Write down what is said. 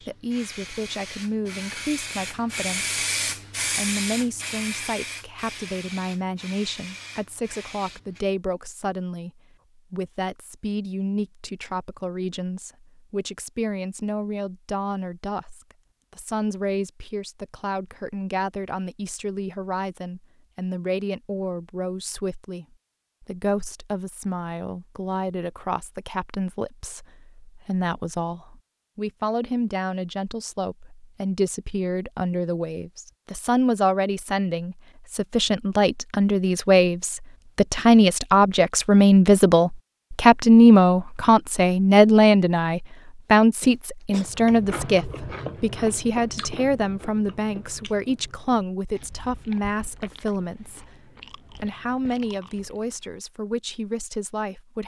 The ease with which I could move increased my confidence, and the many strange sights captivated my imagination. At 6 o'clock, the day broke suddenly, with that speed unique to tropical regions, which experience no real dawn or dusk. The sun's rays pierced the cloud curtain gathered on the easterly horizon, and the radiant orb rose swiftly. The ghost of a smile glided across the captain's lips, and that was all. We followed him down a gentle slope and disappeared under the waves. The sun was already sending sufficient light under these waves. The tiniest objects remained visible. Captain Nemo, Conseil, Ned Land, and I found seats in the stern of the skiff, because he had to tear them from the banks where each clung with its tough mass of filaments. And how many of these oysters, for which he risked his life, would